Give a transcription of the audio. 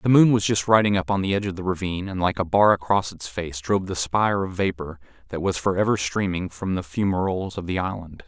The moon was just riding up on the edge of the ravine, and like a bar across its face drove the spire of vapor that was forever streaming from the fumaroles of the island.